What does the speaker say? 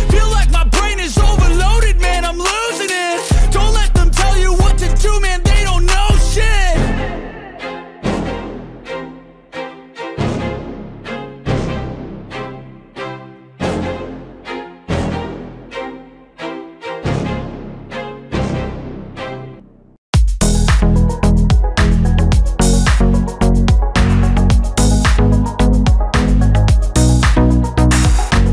Feel like my brain is overloaded, man, I'm losing it. Don't let them tell you what to do, man, they don't know shit.